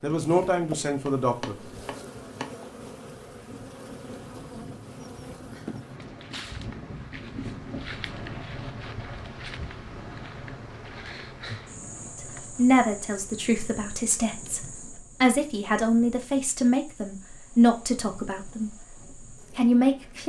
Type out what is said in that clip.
There was no time to send for the doctor. Never tells the truth about his debts, as if he had only the face to make them, not to talk about them. Can you make